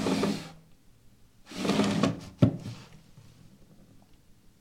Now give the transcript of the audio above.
(no speech)